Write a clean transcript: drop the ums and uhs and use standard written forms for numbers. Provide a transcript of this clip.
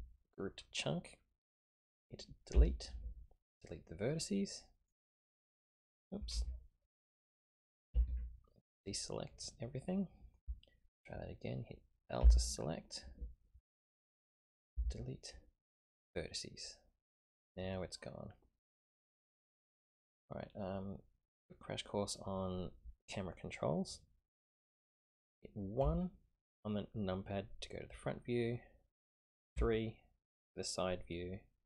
grouped chunk, hit delete, delete the vertices. Oops. Deselect everything. Try that again, hit L to select, delete vertices. Now it's gone. All right, crash course on camera controls. Hit 1 on the numpad to go to the front view, 3 for the side view,